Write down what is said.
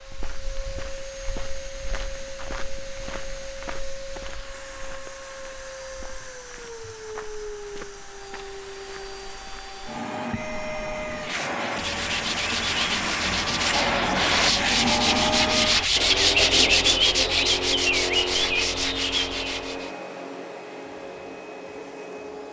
(no speech)